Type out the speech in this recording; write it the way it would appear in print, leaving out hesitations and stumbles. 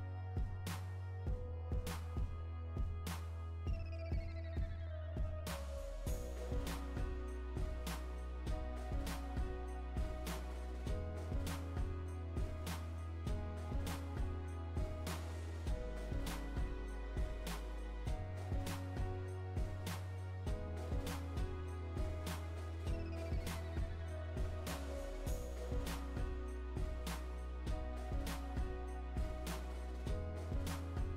(no speech)